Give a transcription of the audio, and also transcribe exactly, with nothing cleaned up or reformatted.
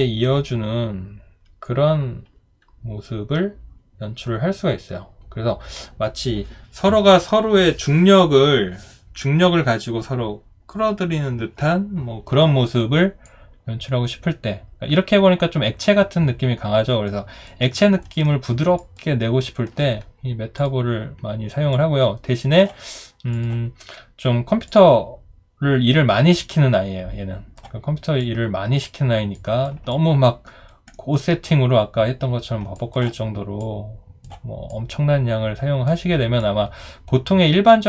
이어주는 그런 모습을 연출을 할 수가 있어요. 그래서 마치 서로가 서로의 중력을 중력을 가지고 서로 끌어들이는 듯한 뭐 그런 모습을 연출하고 싶을 때, 이렇게 해보니까 좀 액체 같은 느낌이 강하죠. 그래서 액체 느낌을 부드럽게 내고 싶을 때 이 메타볼을 많이 사용을 하고요. 대신에 음, 좀 컴퓨터를 일을 많이 시키는 아이예요. 얘는 컴퓨터 일을 많이 시키는 아이니까 너무 막 고 세팅으로 아까 했던 것처럼 버벅거릴 정도로 뭐 엄청난 양을 사용하시게 되면 아마 보통의 일반적